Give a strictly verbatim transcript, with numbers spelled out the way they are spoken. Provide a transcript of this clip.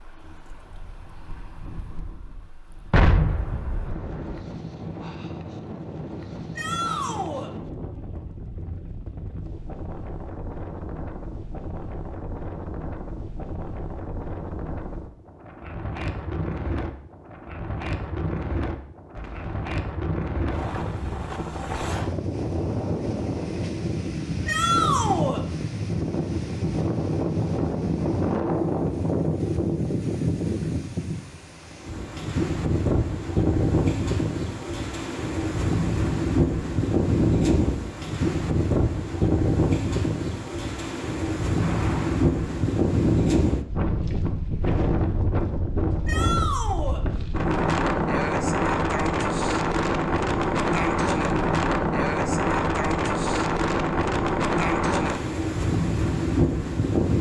(no speech)